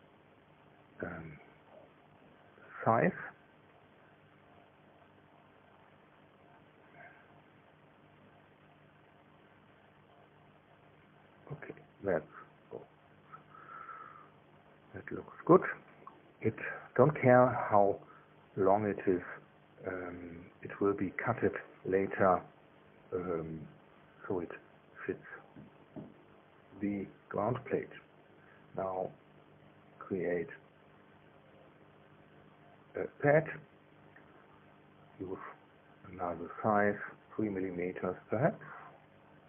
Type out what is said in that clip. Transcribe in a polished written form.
size. Okay, that looks good. It don't care how long it is. It will be cut later, so it fits the ground plate. Now create a pad. Use another size, 3 mm perhaps.